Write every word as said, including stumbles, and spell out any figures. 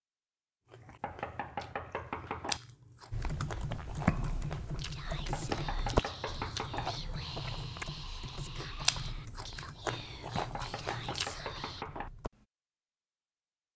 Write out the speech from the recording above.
(no speech)